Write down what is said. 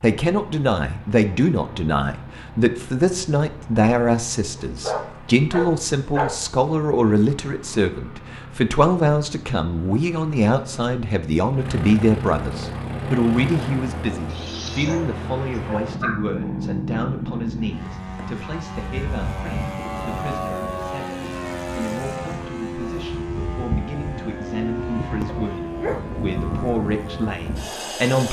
They cannot deny, they do not deny, that for this night they are our sisters, gentle or simple, scholar or illiterate servant. For 12 hours to come, we on the outside have the honour to be their brothers. But already he was busy, feeling the folly of wasting words, and down upon his knees, to place the head of our friend, the prisoner of the Sabbath, in a more comfortable position before beginning to examine him for his wound, where the poor wretch lay, and on